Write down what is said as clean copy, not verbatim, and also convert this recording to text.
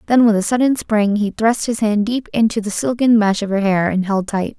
Then with a sudden spring, he thrust his hand deep into the silken mesh of her hair and held tight.